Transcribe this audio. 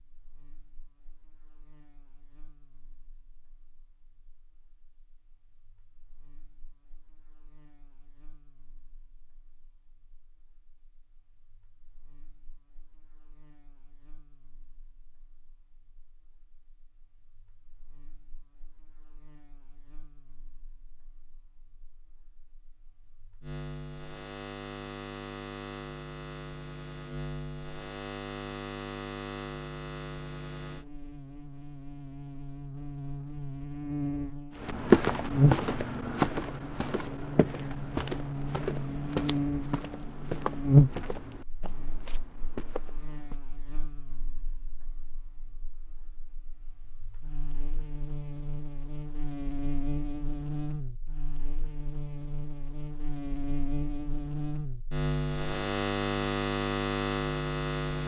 (no speech)